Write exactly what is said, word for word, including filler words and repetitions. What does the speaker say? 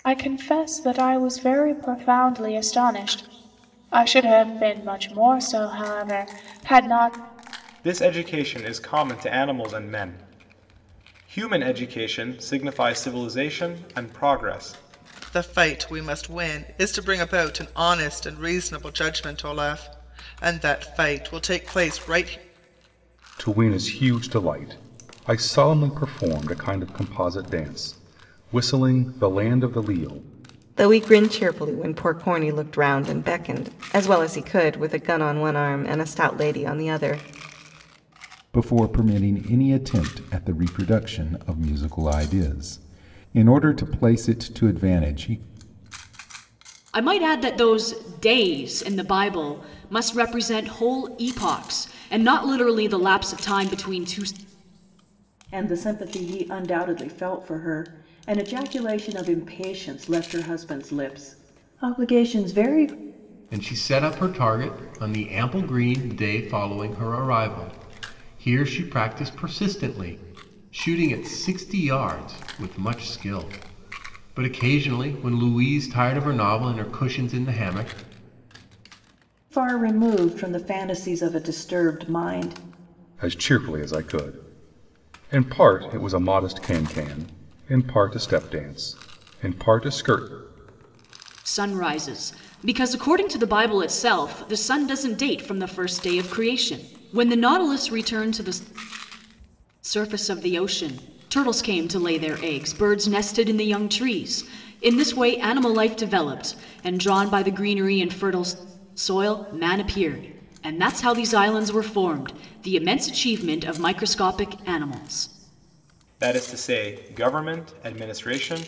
I confess that I was very profoundly astonished. I should have been much more so, however, had not... This education is common to animals and men. Human education signifies civilization and progress. The fight we must win is to bring about an honest and reasonable judgment, Olaf. And that fight will take place right here. To Weena's huge delight, I solemnly performed a kind of composite dance, whistling The Land of the Leal. Though he grinned cheerfully when poor Corny looked round and beckoned, as well as he could, with a gun on one arm and a stout lady on the other, before permitting any attempt at the reproduction of musical ideas. In order to place it to advantage, he... I might add that those days in the Bible must represent whole epochs, and not literally the lapse of time between two... And the sympathy he undoubtedly felt for her, an ejaculation of impatience left her husband's lips. Obligations very... And she set up her target on the ample green the day following her arrival. Here she practiced persistently, shooting at sixty yards with much skill. But occasionally, when Louise, tired of her novel and her cushions in the hammock, far removed from the fantasies of a disturbed mind, as cheerfully as I could. In part it was a modest can-can, in part a step dance, in part a skirt. Sunrises, because according to the Bible itself, the sun doesn't date from the first day of creation. When the Nautilus returned to the surface of the ocean, turtles came to lay their eggs, birds nested in the young trees. In this way, animal life developed, and drawn by the greenery and fertile soil, man appeared. And that's how these islands were formed, the immense achievement of microscopic animals. That is to say, government, administration,